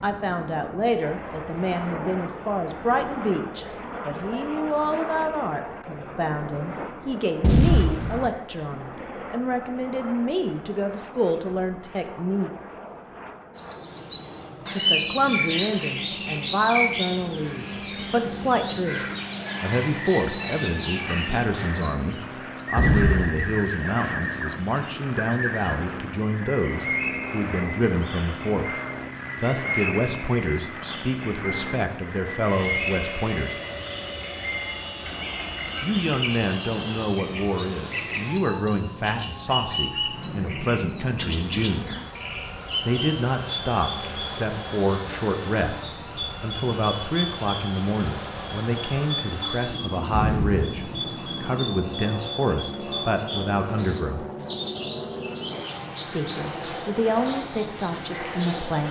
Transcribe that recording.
I found out later that the man had been as far as Brighton Beach, but he knew all about art, confound him. He gave me a lecture on it and recommended me to go to school to learn technique. It's a clumsy ending and vile journalese, but it's quite true. A heavy force, evidently from Patterson's army, operating in the hills and mountains, was marching down the valley to join those who had been driven from the fort. Thus did West Pointers speak with respect of their fellow West Pointers. You young men don't know what war is. You are growing fat and saucy in a pleasant country in June. They did not stop except for short rests until about 3 o'clock in the morning, when they came to the crest of a high ridge, covered with dense forest, but without undergrowth. Figures were the only fixed objects in the plane.